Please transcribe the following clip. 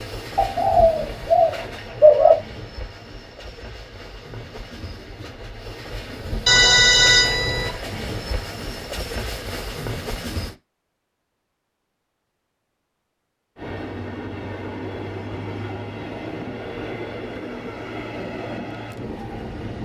(no speech)